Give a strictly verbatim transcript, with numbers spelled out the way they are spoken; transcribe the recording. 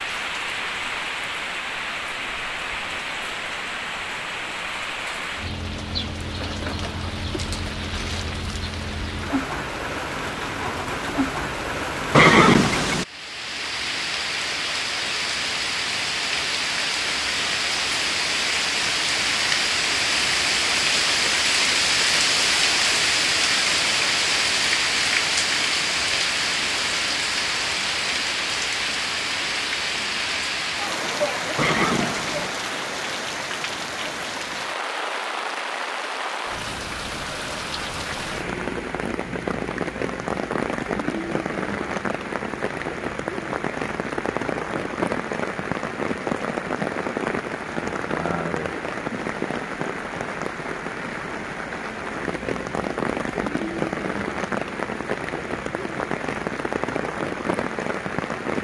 (no speech)